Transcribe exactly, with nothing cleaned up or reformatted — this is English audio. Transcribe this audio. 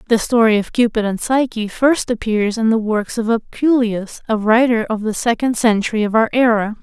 The story of Cupid and Psyche first appears in the works of Apuleius, a writer of the second century of our era.